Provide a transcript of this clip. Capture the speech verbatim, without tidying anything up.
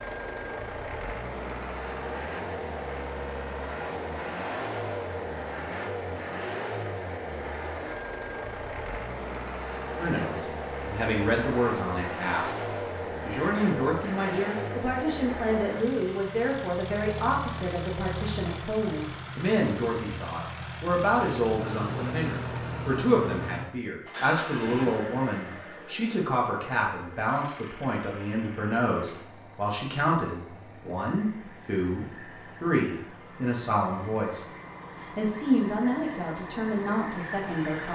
Note, having read the words on it, asked, "Is your name Dorothy, my dear?" The partition planned at Louis was therefore the very opposite of the partition of Poland. The men, Dorothy thought, were about as old as Uncle and Henry, for two of them had beards. As for the little old woman, she took off her cap and balanced the point on the end of her nose, while she counted one, two, three, in a solemn voice. And seemed on that account determined not to second their